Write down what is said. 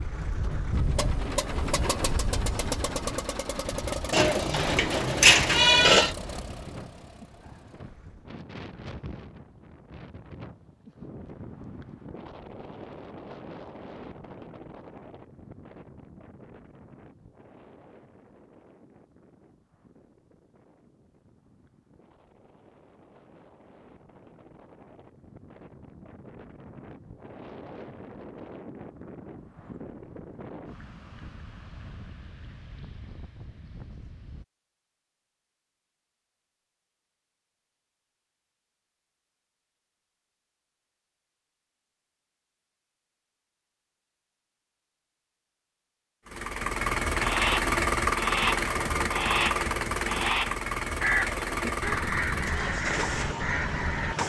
(no speech)